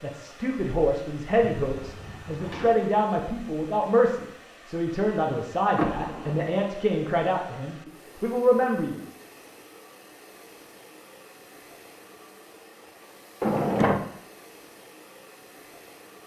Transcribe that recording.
That stupid horse with his heavy hooves has been treading down my people without mercy. So he turned onto a side path, and the ant king cried out to him, "We will remember you."